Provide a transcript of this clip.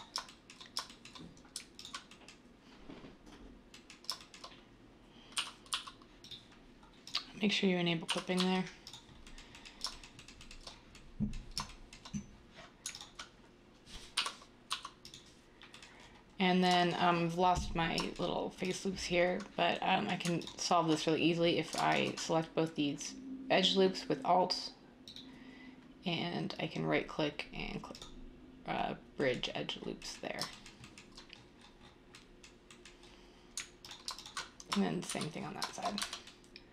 Make sure you enable clipping there. And then I've lost my little face loops here, but I can solve this really easily if I select both these edge loops with Alt, and I can right click and bridge edge loops there. And then same thing on that side.